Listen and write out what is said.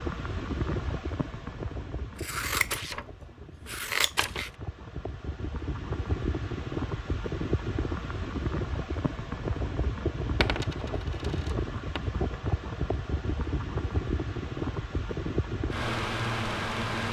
(no speech)